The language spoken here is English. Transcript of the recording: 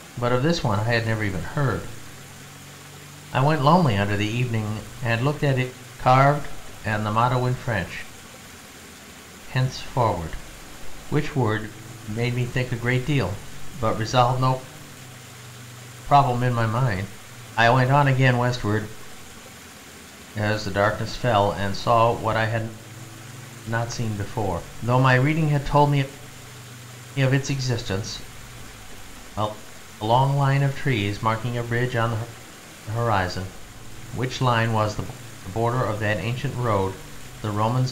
but of this one I had never even heard. I went lonely under the evening and looked at it carved, and the motto in French, henceforward, which word made me think a great deal, but resolved no problem in my mind. I went on again westward as the darkness fell, and saw what I had not seen before, though my reading had told me of its existence. A long line of trees marking a bridge on the horizon, which line was the border of that ancient road the Romans